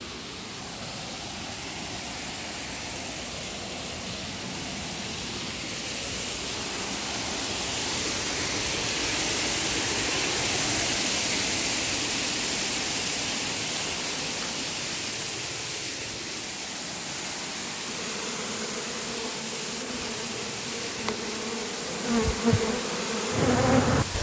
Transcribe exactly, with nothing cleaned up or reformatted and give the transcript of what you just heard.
(no speech)